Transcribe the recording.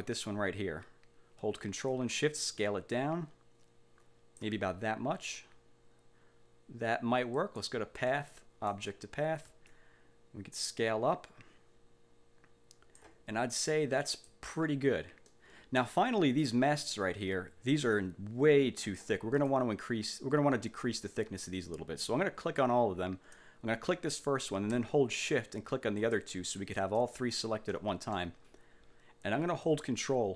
this one right here. Hold Control and Shift, scale it down. Maybe about that much. That might work. Let's go to Path, Object to Path. We could scale up. And I'd say that's pretty good. Now finally, these masts right here, these are way too thick. We're going to want to decrease the thickness of these a little bit. So I'm going to click on all of them. I'm going to click this first one and then hold Shift and click on the other two so we could have all three selected at one time. And I'm going to hold Control